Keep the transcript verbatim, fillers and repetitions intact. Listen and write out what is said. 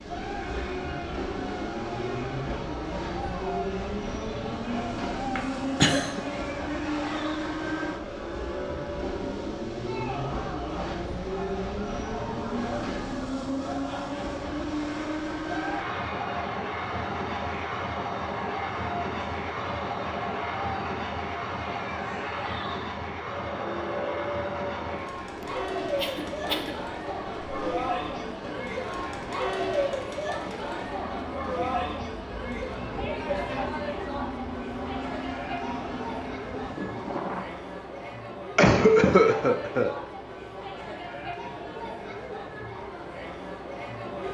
(no speech)